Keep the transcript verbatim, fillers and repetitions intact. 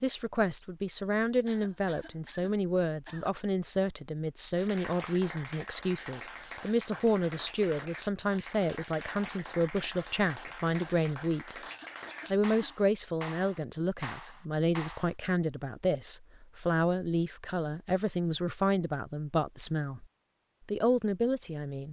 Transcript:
This request would be surrounded and enveloped in so many words, and often inserted amid so many odd reasons and excuses, that Mister Horner, the steward, would sometimes say it was like hunting through a bushel of chaff to find a grain of wheat. They were most graceful and elegant to look at. My lady was quite candid about this. Flower, leaf, colour, everything was refined about them but the smell. The old nobility, I mean.